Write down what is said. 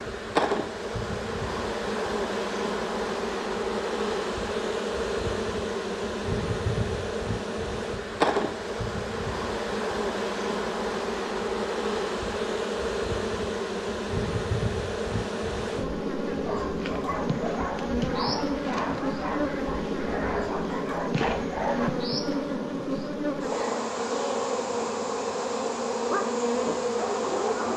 (no speech)